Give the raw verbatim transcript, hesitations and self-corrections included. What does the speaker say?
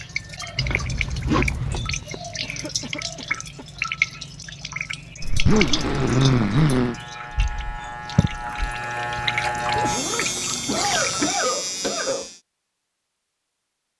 (no speech)